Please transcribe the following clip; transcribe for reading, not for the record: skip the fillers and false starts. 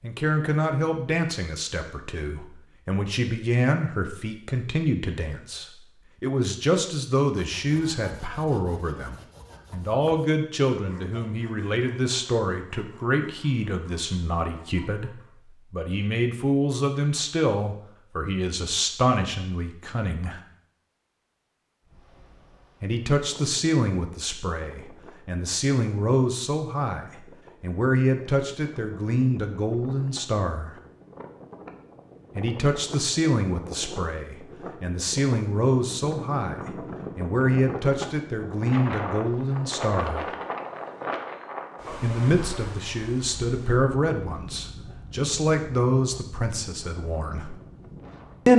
and Karen could not help dancing a step or two, and when she began, her feet continued to dance. It was just as though the shoes had power over them, and all good children to whom he related this story took great heed of this naughty Cupid. But he made fools of them still, for he is astonishingly cunning. And he touched the ceiling with the spray, and the ceiling rose so high, and where he had touched it there gleamed a golden star. And he touched the ceiling with the spray, and the ceiling rose so high, and where he had touched it there gleamed a golden star. In the midst of the shoes stood a pair of red ones, just like those the princess had worn.